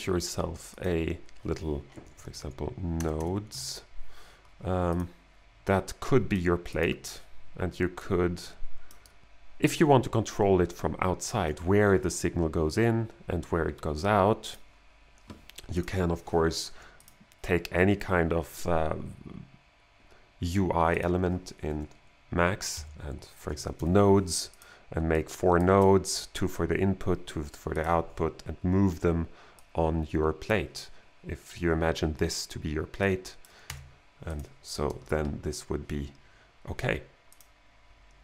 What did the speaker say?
yourself a little, for example, nodes that could be your plate, and you could, if you want to control it from outside, where the signal goes in and where it goes out, you can of course take any kind of UI element in Max and, for example, nodes, and make 4 nodes, 2 for the input, 2 for the output, and move them on your plate. If you imagine this to be your plate, and so then this would be okay.